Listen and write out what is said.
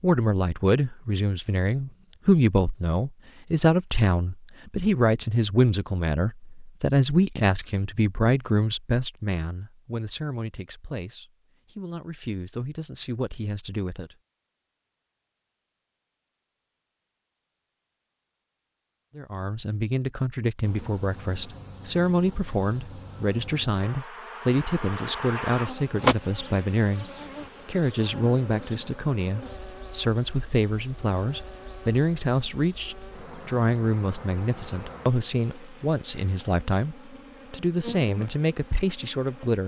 Mortimer Lightwood, resumes Veneering, whom you both know, is out of town, but he writes in his whimsical manner that as we ask him to be bridegroom's best man when the ceremony takes place, he will not refuse, though he doesn't see what he has to do with it. Their arms and begin to contradict him before breakfast. Ceremony performed, register signed, Lady Tippins escorted out of sacred edifice by Veneering, carriages rolling back to Staconia, servants with favours and flowers, Veneering's house reached, drawing room most magnificent, who has seen once in his lifetime, to do the same and to make a pasty sort of glitter